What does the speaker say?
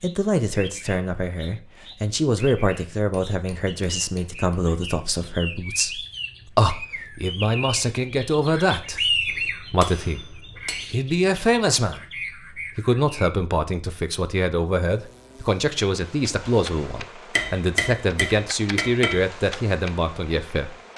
In July the 3rd's turn up her hair, and she was very particular about having her dresses made to come below the tops of her boots. "Oh, if my master can get over that," muttered he, "he'd be a famous man." He could not help imparting to Fix what he had overheard. The conjecture was at least a plausible one, and the detective began to seriously regret that he had embarked on the affair.